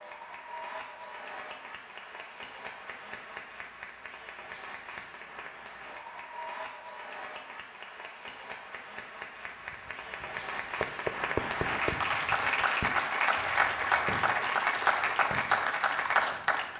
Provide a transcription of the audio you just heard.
(no speech)